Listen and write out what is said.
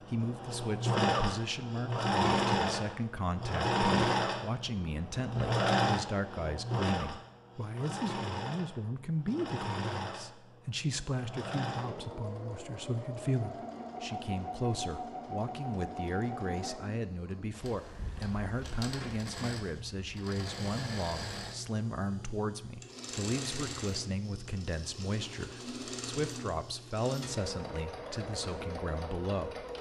He moved the switch from the position marked to the second contact, watching me intently, his dark eyes gleaming. "Why is as warm as warm can be?" declared Alice, and she splashed a few drops upon the roaster so he could feel it. She came closer, walking with the airy grace I had noted before, and my heart pounded against my ribs as she raised one long, slim arm towards me. The leaves were glistening with condensed moisture. Swift drops fell incessantly to the soaking ground below.